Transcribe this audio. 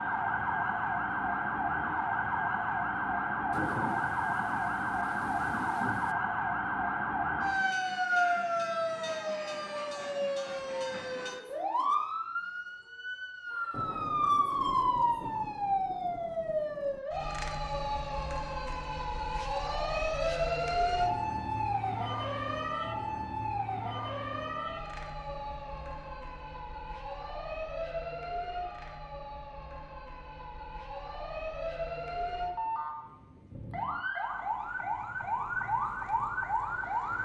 (no speech)